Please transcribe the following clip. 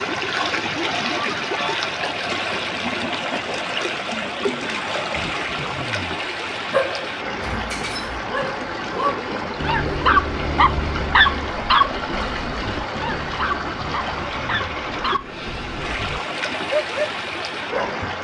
(no speech)